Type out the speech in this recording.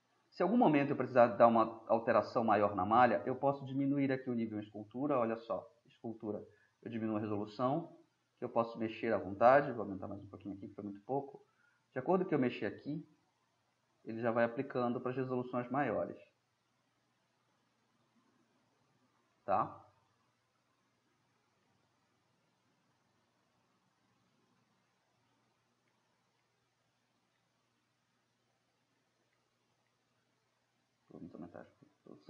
Se em algum momento eu precisar dar uma alteração maior na malha, eu posso diminuir aqui o nível em escultura. Olha só, escultura, eu diminuo a resolução, que eu posso mexer à vontade. Vou aumentar mais um pouquinho aqui, que foi muito pouco. De acordo com o que eu mexer aqui, ele já vai aplicando para as resoluções maiores. Tá? Vamos aumentar a resolução.